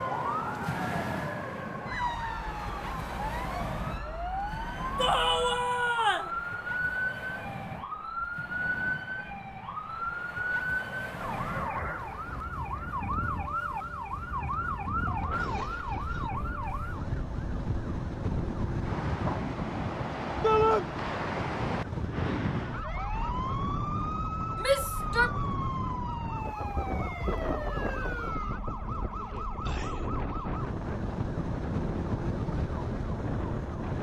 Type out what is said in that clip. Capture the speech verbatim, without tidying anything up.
(no speech)